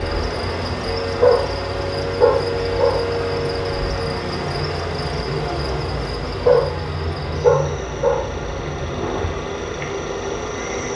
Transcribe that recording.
(no speech)